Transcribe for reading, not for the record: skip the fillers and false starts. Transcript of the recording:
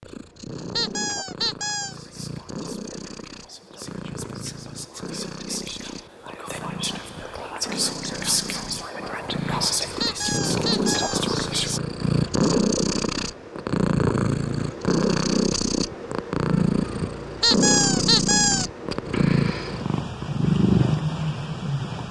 (no speech)